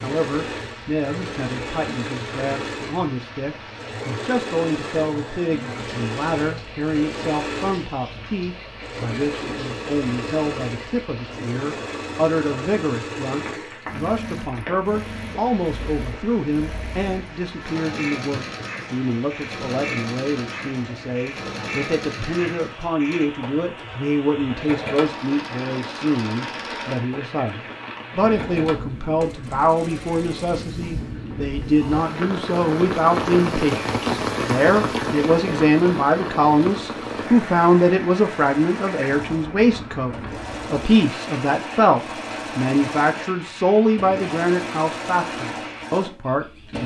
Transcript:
However, Neb having tightened his grasp on his stick, was just going to fell the pig when the latter, tearing itself from Top's teeth, by which it was only held by the tip of its ear, uttered a vigorous grunt, rushed upon Herbert, almost overthrew him, and disappeared in the wood. He even looked at Spilett in a way which seemed to say, if it depended upon you to do it, we wouldn't taste roast meat very soon. But he was silent. But if they were compelled to bow before necessity, they did not do so without impatience. There, it was examined by the colonists, who found that it was a fragment of Ayrton's waistcoat, a piece of that felt, manufactured solely by the Granite House factory, most part